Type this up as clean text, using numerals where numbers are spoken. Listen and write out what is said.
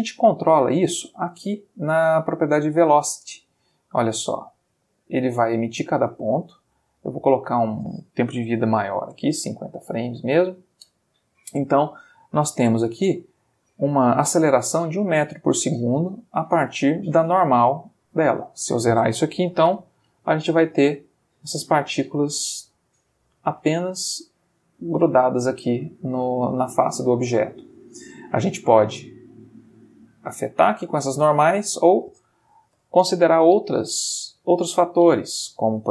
A gente controla isso aqui na propriedade Velocity. Olha só, ele vai emitir cada ponto. Eu vou colocar um tempo de vida maior aqui, 50 frames mesmo. Então, nós temos aqui uma aceleração de 1 metro por segundo a partir da normal dela. Se eu zerar isso aqui, então, a gente vai ter essas partículas apenas grudadas aqui na face do objeto. A gente pode afetar aqui com essas normais ou considerar outros fatores, como